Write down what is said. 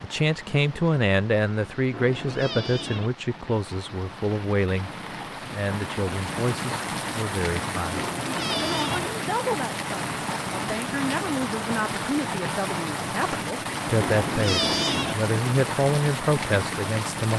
The chant came to an end, and the 3 gracious epithets in which it closes were full of wailing, and the children's voices were very high. Double that stuff. A banker never loses an opportunity of doubling his capital. Look at that face. Whether he had fallen in protest against the